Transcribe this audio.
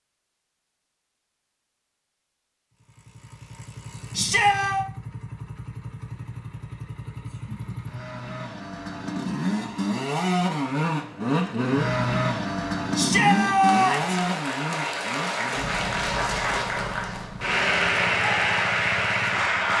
Shit!